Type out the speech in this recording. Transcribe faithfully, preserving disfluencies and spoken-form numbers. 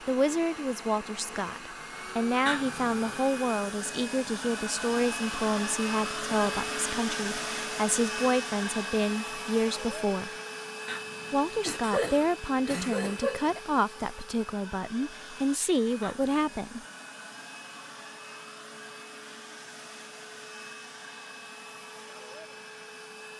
The wizard was Walter Scott, and now he found the whole world as eager to hear the stories and poems he had to tell about his country as his boyfriends had been years before. Walter Scott thereupon determined to cut off that particular button and see what would happen.